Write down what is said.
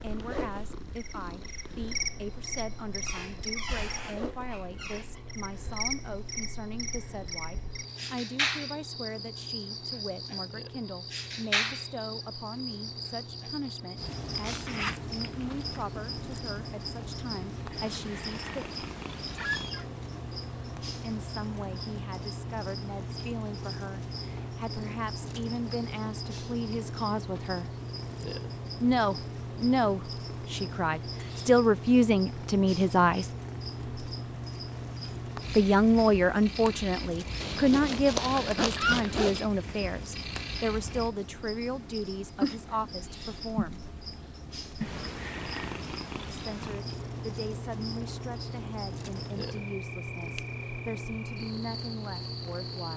And whereas, if I, the aforesaid undersigned, do break and violate this my solemn oath concerning the said wife, I do hereby swear that she, to wit, Margaret Kendall, may bestow upon me such punishment as seems meetingly proper to her at such time as she sees fit. In some way he had discovered Ned's feeling for her, had perhaps even been asked to plead his cause with her. Yeah. No, no, she cried, still refusing to meet his eyes. The young lawyer, unfortunately, could not give all of his time to his own affairs. There were still the trivial duties of his office to perform. Spencer, the day suddenly stretched ahead in empty uselessness. There seemed to be nothing left worthwhile.